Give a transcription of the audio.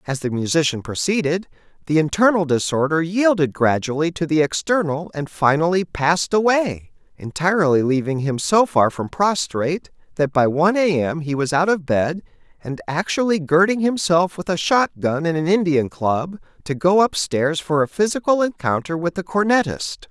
As the musician proceeded, the internal disorder yielded gradually to the external and finally passed away, entirely leaving him so far from prostrate that by 1 a.m. he was out of bed and actually girding himself with a shotgun and an Indian club to go upstairs for a physical encounter with the cornetist.